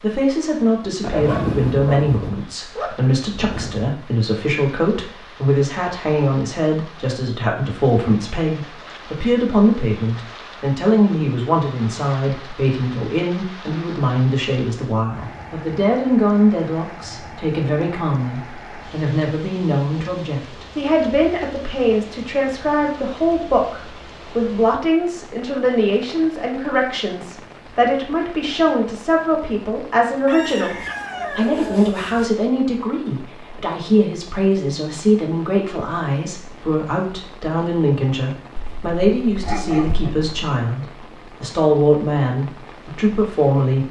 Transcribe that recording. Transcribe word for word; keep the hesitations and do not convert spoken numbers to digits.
The faces had not disappeared out the window many moments, and Mister Chuckster, in his official coat, and with his hat hanging on his head, just as it happened to fall from its peg, appeared upon the pavement, and telling him he was wanted inside, bade him go in, and he would mind the shades the while. But the dead and gone Dedlocks take it very calmly, and have never been known to object. He had been at the pains to transcribe the whole book, with blottings, interlineations, and corrections, that it might be shown to several people as an original. I never go into a house of any degree, but I hear his praises or see them in grateful eyes. For out down in Lincolnshire, my lady used to see the keeper's child, a stalwart man, a trooper formerly